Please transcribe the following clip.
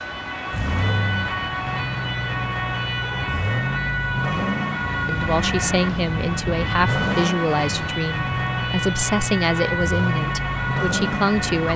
While she sang him into a half-visualized dream, as obsessing as it was imminent, which he clung to